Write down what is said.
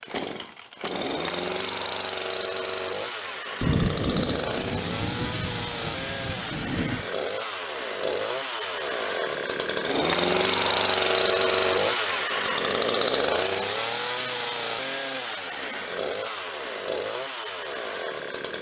(no speech)